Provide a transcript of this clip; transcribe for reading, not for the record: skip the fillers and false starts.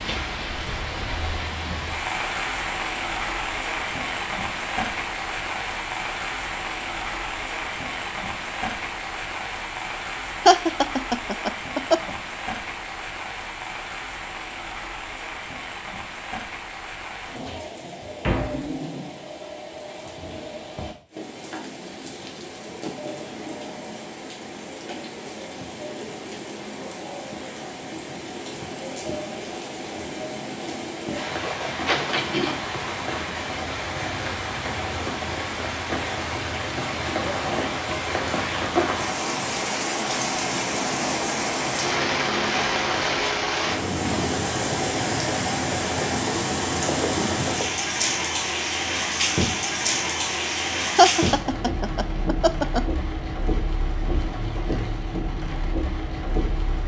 (no speech)